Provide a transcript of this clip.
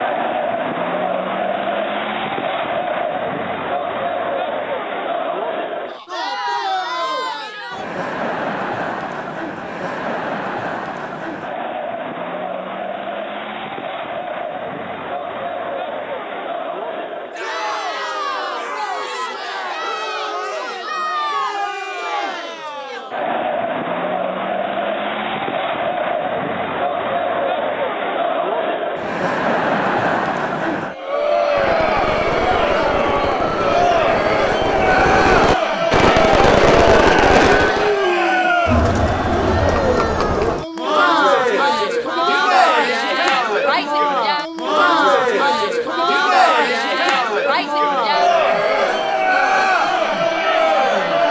(no speech)